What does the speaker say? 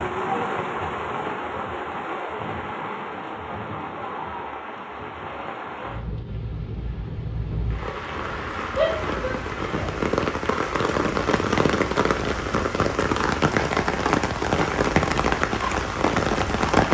(no speech)